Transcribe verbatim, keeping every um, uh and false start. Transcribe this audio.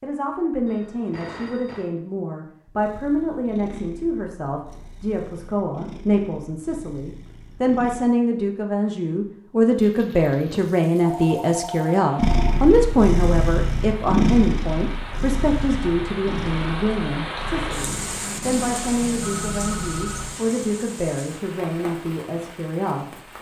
It has often been maintained that she would have gained more by permanently annexing to herself Guipuscoa, Naples, and Sicily, than by sending the Duke of Anjou or the Duke of Berry to reign at the Escurial. On this point, however, if on any point, respect is due to the opinion of William, Sicily, than by sending the Duke of Anjou or the Duke of Berry to reign at the Escurial.